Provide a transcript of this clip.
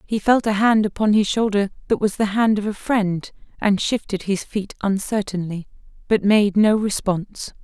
He felt a hand upon his shoulder that was the hand of a friend, and shifted his feet uncertainly, but made no response.